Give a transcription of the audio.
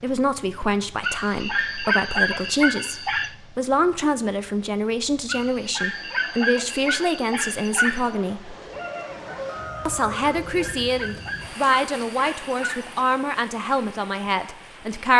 It was not to be quenched by time or by political changes. It was long transmitted from generation to generation and raged fiercely against his innocent progeny. I'll head a crusade and ride on a white horse with armour and a helmet on my head, and carry